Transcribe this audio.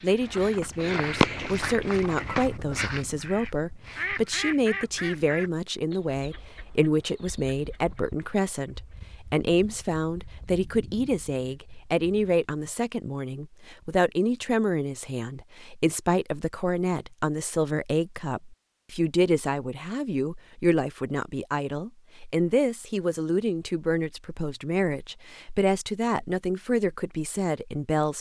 Lady Julia's manners were certainly not quite those of Mrs. Roper, but she made the tea very much in the way in which it was made at Burton Crescent, and Ames found that he could eat his egg, at any rate on the second morning, without any tremor in his hand, in spite of the coronet on the silver egg cup. If you did as I would have you, your life would not be idle. In this he was alluding to Bernard's proposed marriage, but as to that nothing further could be said in Bell's